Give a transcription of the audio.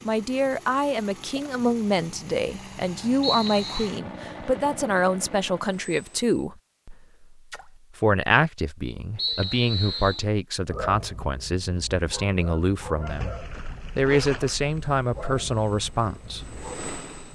My dear, I am a king among men today, and you are my queen, but that's in our own special country of two. For an active being, a being who partakes of the consequences instead of standing aloof from them, there is at the same time a personal response.